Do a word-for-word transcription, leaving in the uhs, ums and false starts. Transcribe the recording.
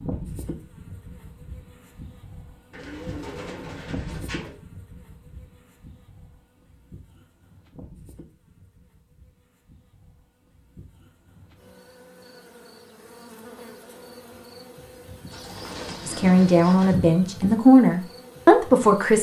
Carrying Daryl on a bench in the corner. A month before Chris